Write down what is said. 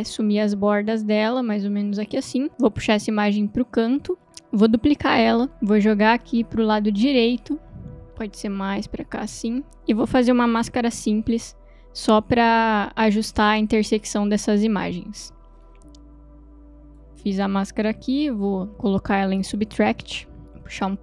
sumir as bordas dela, mais ou menos aqui assim. Vou puxar essa imagem pro canto, vou duplicar ela, vou jogar aqui pro lado direito, pode ser mais pra cá assim, e vou fazer uma máscara simples, só pra ajustar a intersecção dessas imagens. Fiz a máscara aqui, vou colocar ela em Subtract, puxar um